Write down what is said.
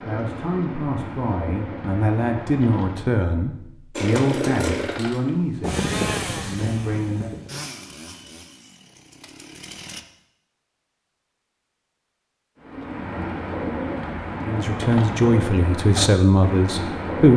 Now, as time passed by and the lad did not return, the old hag grew uneasy, remembering that he returns joyfully to his 7 mothers,